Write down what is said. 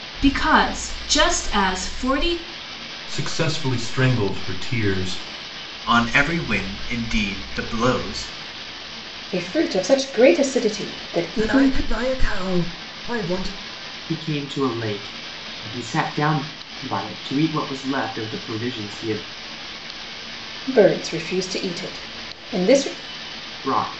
Because just as 40 successfully strangled her tears, on every wing, indeed, the blows, a fruit of such great acidity that even I could buy a cow. I wanted. He came to a lake, and he sat down by it to eat what was left of the provisions he had. Birds refused to eat it, and this rock